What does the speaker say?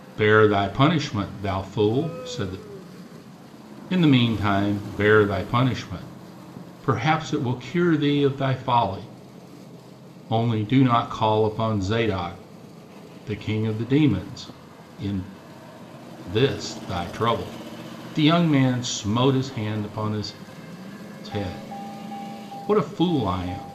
"Bear thy punishment, thou fool," said the... "In the meantime, bear thy punishment. Perhaps it will cure thee of thy folly. Only do not call upon Zadok, the king of the demons, in this thy trouble." The young man smote his hand upon his head. "What a fool I am!